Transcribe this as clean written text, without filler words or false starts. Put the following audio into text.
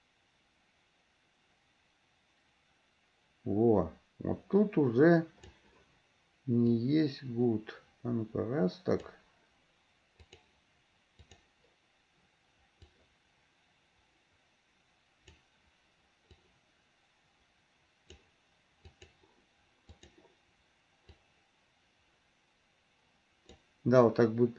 Вот тут уже не есть good. А ну-ка, раз так. Да, вот так будет